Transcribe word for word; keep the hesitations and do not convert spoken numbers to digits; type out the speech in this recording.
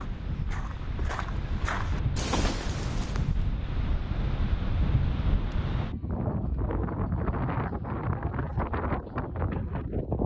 (no speech)